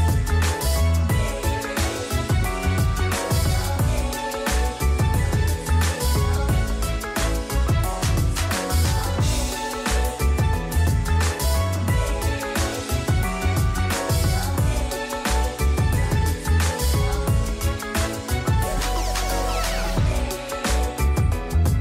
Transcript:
(no speech)